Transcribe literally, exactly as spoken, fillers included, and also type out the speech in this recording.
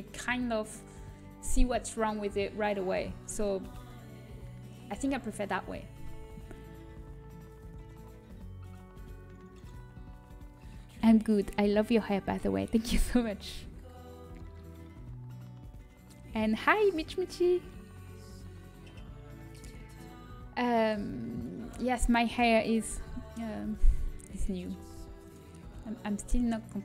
kind of see what's wrong with it right away. So I think I prefer that way. I'm good. I love your hair, by the way. Thank you so much. And hi, Mich Michi. Um, yes, my hair is um, is new. I'm, I'm still not